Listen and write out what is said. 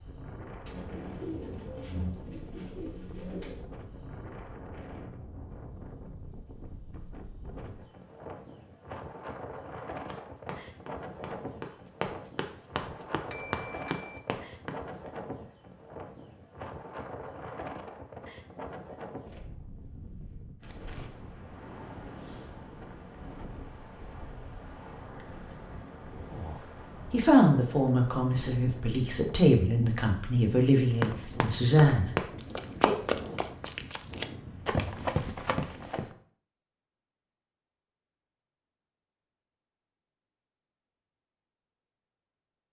He found the former commissary of police at table in the company of Olivier and Suzanne.